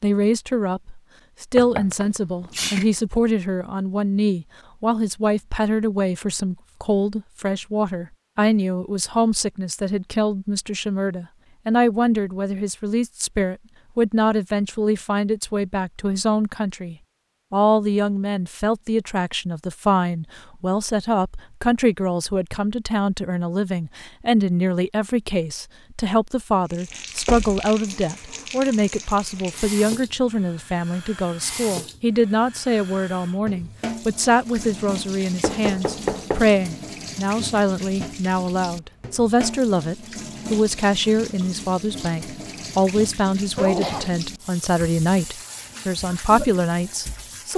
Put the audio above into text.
They raised her up, still insensible, and he supported her on one knee, while his wife pattered away for some cold, fresh water. I knew it was homesickness that had killed Mr. Shimerda, and I wondered whether his released spirit would not eventually find its way back to his own country. All the young men felt the attraction of the fine, well-set-up country girls who had come to town to earn a living, and in nearly every case to help the father struggle out of debt, or to make it possible for the younger children of the family to go to school. He did not say a word all morning, but sat with his rosary in his hands, praying, now silently, now aloud. Sylvester Lovett, who was cashier in his father's bank, always found his way to the tent on Saturday night. On popular nights,